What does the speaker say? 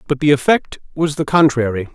But the effect was the contrary.